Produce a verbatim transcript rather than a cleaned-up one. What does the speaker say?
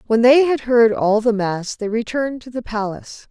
When they had heard all the mass, they returned to the palace.